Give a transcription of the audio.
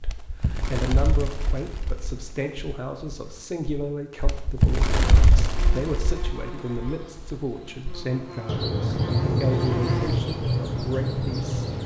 and a number of quaint but substantial houses of singularly comfortable appearance. They were situated in the midst of orchards and gardens, and gave the impression of great peace